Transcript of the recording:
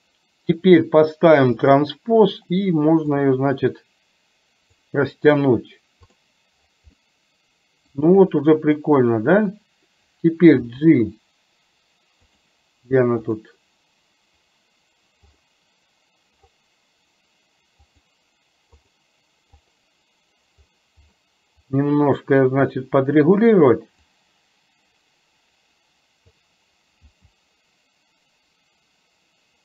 Теперь поставим транспоз и можно ее, значит, растянуть. Ну вот уже прикольно, да? Теперь G. Где она тут? Немножко, значит, подрегулировать.